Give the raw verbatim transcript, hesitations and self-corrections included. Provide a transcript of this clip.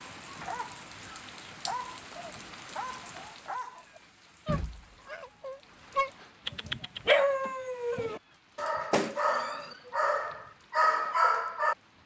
(no speech)